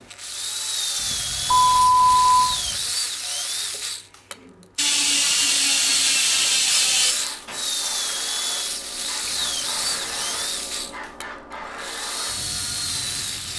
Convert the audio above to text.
(no speech)